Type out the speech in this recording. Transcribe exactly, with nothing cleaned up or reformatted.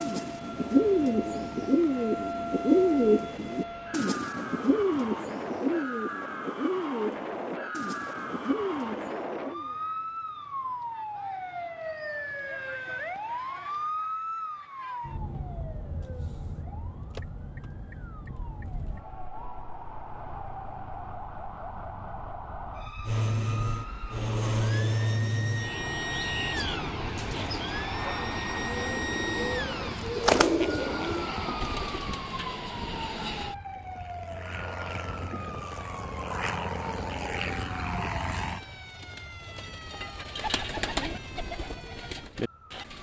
(no speech)